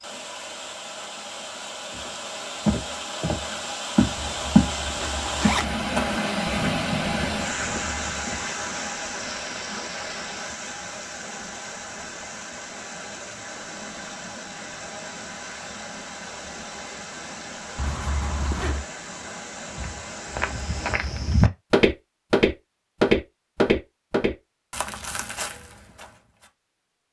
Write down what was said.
(no speech)